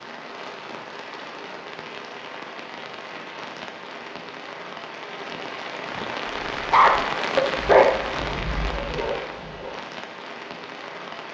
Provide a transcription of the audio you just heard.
(no speech)